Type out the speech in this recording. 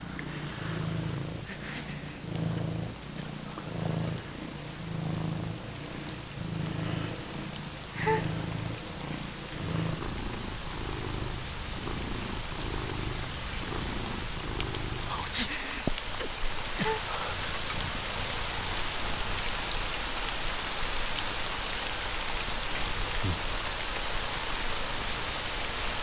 (no speech)